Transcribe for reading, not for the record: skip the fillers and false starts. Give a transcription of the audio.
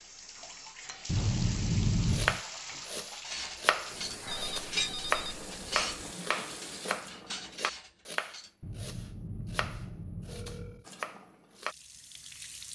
(no speech)